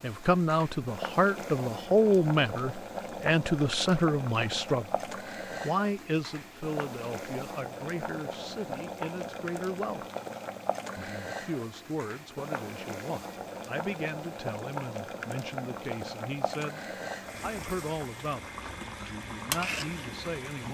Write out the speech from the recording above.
have come now to the heart of the whole matter and to the center of my struggle. Why isn't Philadelphia a greater city in its greater wealth? In fewest words, what it is you want. I began to tell him and mentioned the case, and he said, I have heard all about it. You do not need to say any more.